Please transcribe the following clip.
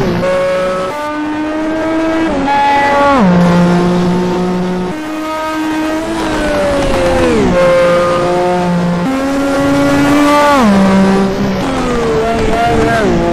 (no speech)